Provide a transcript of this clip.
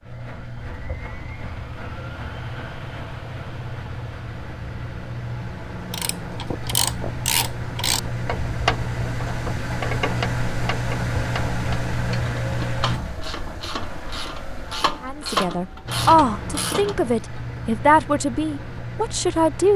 Hands together. Oh, to think of it! If that were to be, what should I do?